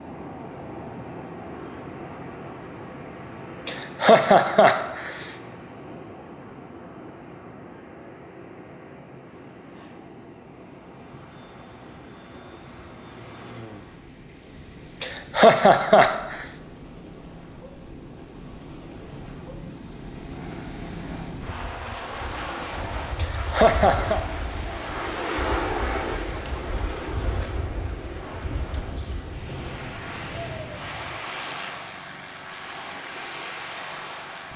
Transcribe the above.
(no speech)